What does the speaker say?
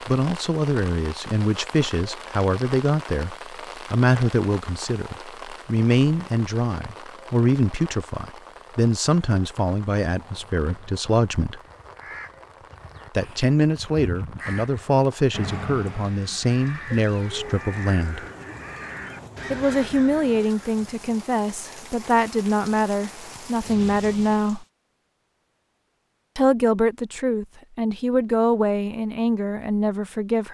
but also other areas in which fishes, however they got there, a matter that we'll consider, remain and dry, or even putrefy, then sometimes falling by atmospheric dislodgement. That 10 minutes later, another fall of fishes occurred upon this same narrow strip of land. It was a humiliating thing to confess, but that did not matter. Nothing mattered now. Tell Gilbert the truth, and he would go away in anger and never forgive her.